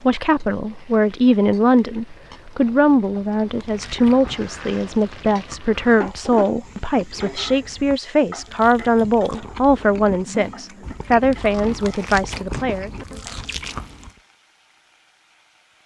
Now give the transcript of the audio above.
What capital, were it even in London, could rumble around it as tumultuously as Macbeth's perturbed soul? Pipes with Shakespeare's face carved on the bowl, all for 1 and 6. Feather fans with advice to the players.